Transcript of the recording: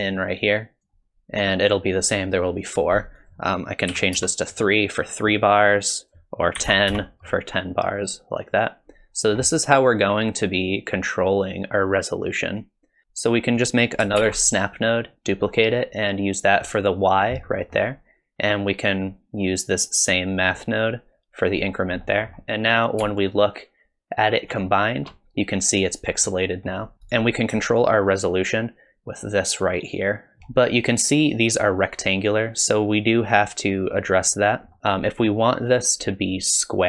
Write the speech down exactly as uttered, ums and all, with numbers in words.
in right here, and it'll be the same. There will be four. Um, I can change this to three for three bars, or ten for ten bars, like that. So this is how we're going to be controlling our resolution. So we can just make another snap node, duplicate it, and use that for the Y right there. And we can use this same math node for the increment there. And now when we look at it combined, you can see it's pixelated now. And we can control our resolution with this right here. But you can see these are rectangular, so we do have to address that. Um, if we want this to be square,